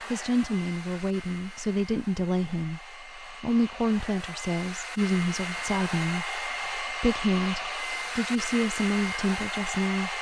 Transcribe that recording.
His gentlemen were waiting, so they didn't delay him. Only Cornplanter says, using his old side name, "Big Hand, did you see us among the timber just now?"